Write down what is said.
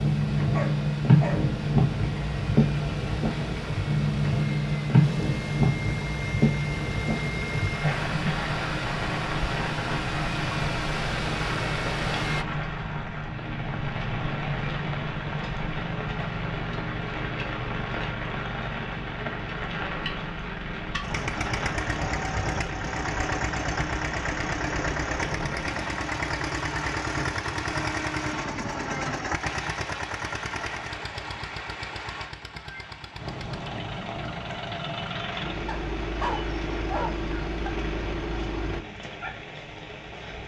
(no speech)